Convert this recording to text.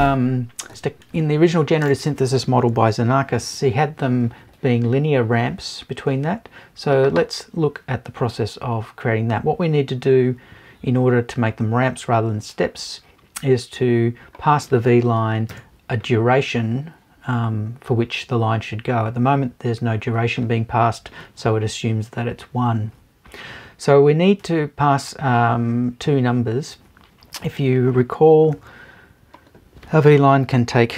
In the original generative synthesis model by Xenakis, he had them being linear ramps between that. So let's look at the process of creating that. What we need to do in order to make them ramps rather than steps is to pass the V line a duration for which the line should go. At the moment there's no duration being passed, so it assumes that it's 1. So we need to pass 2 numbers. If you recall, a V line can take